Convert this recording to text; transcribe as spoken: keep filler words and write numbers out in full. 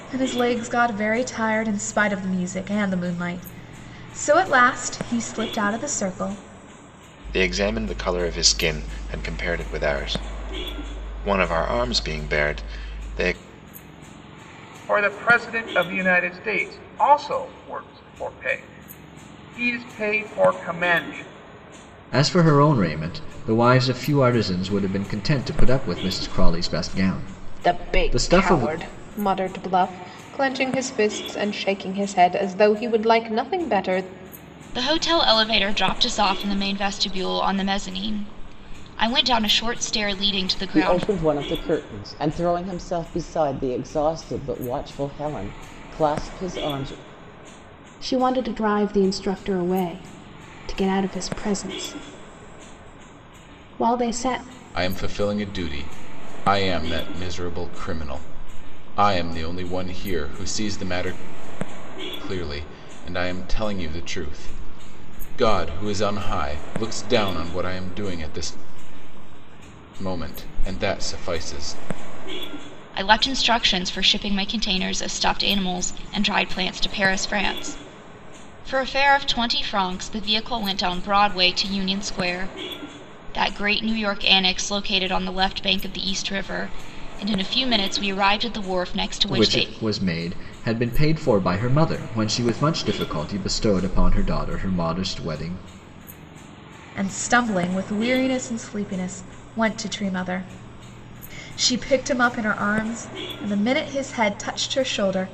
and his legs got very tired in spite of the music and the moonlight. So at last he slipped out of the circle. They examined the color of his skin and compared it with ours. One of our arms being bared, they... Or the President of the United States also works for pay. He is paid for commanding. As for her own raiment, the wives of few artisans would have been content to put up with Missus Crawley's best gown. The big the stuff coward, of... muttered Bluff, clenching his fists and shaking his head as though he would like nothing better. The hotel elevator dropped us off in the main vestibule on the mezzanine. I went down a short stair leading to the ground. He opened one of the curtains, and throwing himself beside the exhausted but watchful Helen, clasped his arms. She wanted to drive the instructor away, to get out of his presence. While they sat... I am fulfilling a duty. I am that miserable criminal. I am the only one here who sees the matter clearly, and I am telling you the truth. God, who is on high, looks down on what I am doing at this moment, and that suffices. I left instructions for shipping my containers of stuffed animals and dried plants to Paris, France. For a fare of twenty francs, the vehicle went down Broadway to Union Square, that great New York annex located on the left bank of the East River, and in a few minutes we arrived at the wharf next to which, which they... it was made, had been paid for by her mother, when she with much difficulty bestowed upon her daughter her modest wedding. And stumbling with weariness and sleepiness, went to Tree Mother. She picked him up in her arms, and the minute his head touched her shoulder,